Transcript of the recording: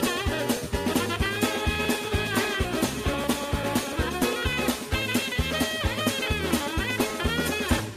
(no speech)